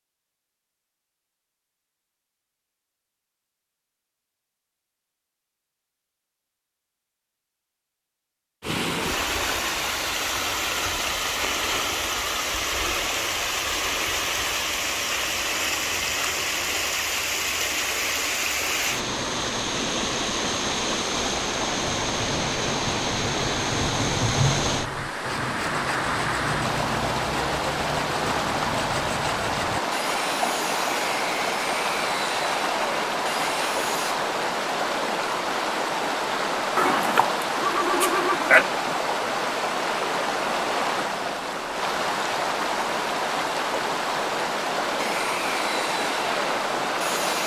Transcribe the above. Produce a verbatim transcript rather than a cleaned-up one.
(no speech)